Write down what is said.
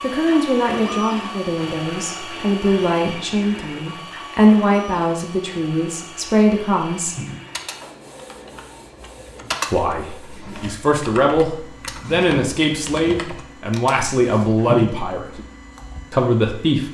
The curtains were not yet drawn before the windows, and the blue light shone through, and the white boughs of the trees sprayed across. Why, he's first a rebel, then an escaped slave, and lastly a bloody pirate. Cover the thief